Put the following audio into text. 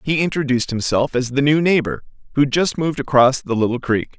He introduced himself as the new neighbor who just moved across the little creek.